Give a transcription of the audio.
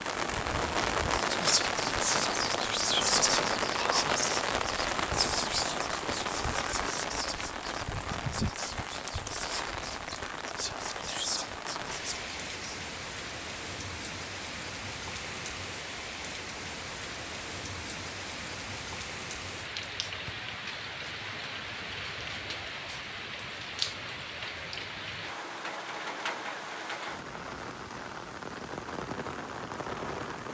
(no speech)